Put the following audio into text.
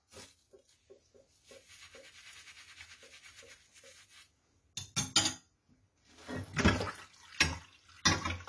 (no speech)